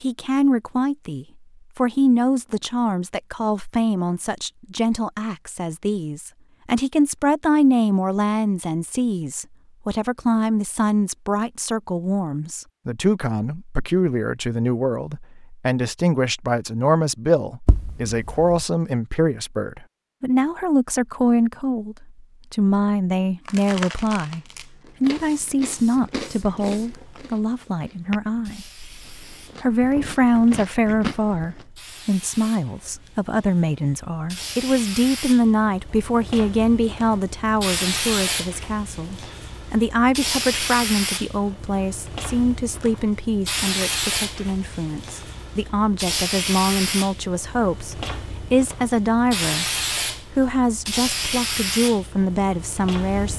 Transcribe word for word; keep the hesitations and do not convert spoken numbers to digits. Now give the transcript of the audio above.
he can requite thee, for he knows the charms that call fame on such gentle acts as these. And he can spread thy name o'er lands and seas, whatever clime the sun's bright circle warms. The toucan, peculiar to the New World, and distinguished by its enormous bill, is a quarrelsome, imperious bird. But now her looks are coy and cold, to mine they ne'er reply, and yet I cease not to behold the love-light in her eye. Her very frowns are fairer far than smiles of other maidens are. It was deep in the night before he again beheld the towers and turrets of his castle, and the ivy-covered fragment of the old place seemed to sleep in peace under its protecting influence. The object of his long and tumultuous hopes is as a diver who has just plucked a jewel from the bed of some rare